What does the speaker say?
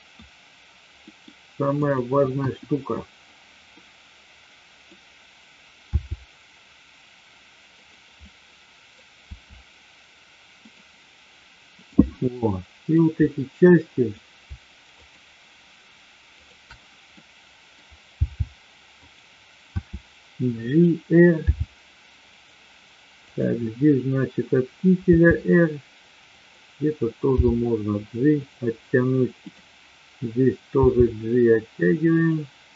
Самая важная штука. Вот. И вот эти части GE. Так, здесь значит от кителя R. Где-то тоже можно G оттянуть. Здесь тоже G оттягиваем.